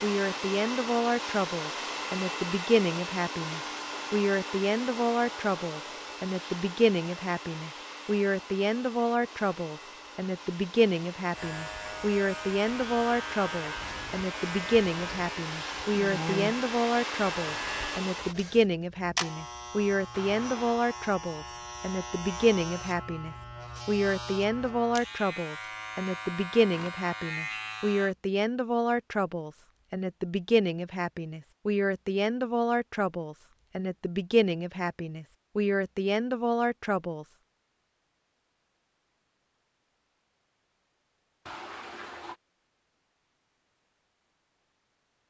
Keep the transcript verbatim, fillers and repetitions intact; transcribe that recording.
We are at the end of all our troubles, and at the beginning of happiness. We are at the end of all our troubles, and at the beginning of happiness. We are at the end of all our troubles, and at the beginning of happiness. We are at the end of all our troubles, and at the beginning of happiness. We are at the end of all our troubles, and at the beginning of happiness. We are at the end of all our troubles, and at the beginning of happiness. We are at the end of all our troubles, and at the beginning of happiness. We are at the end of all our troubles, and at the beginning of happiness. We are at the end of all our troubles, and at the beginning of happiness. We are at the end of all our troubles.